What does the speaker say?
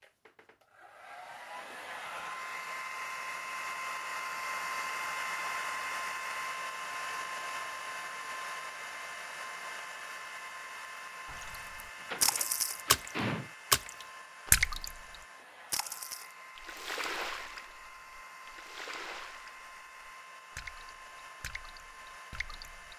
(no speech)